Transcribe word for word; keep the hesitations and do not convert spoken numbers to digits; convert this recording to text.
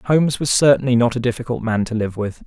Holmes was certainly not a difficult man to live with.